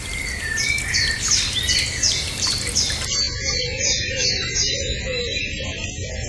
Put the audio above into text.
(no speech)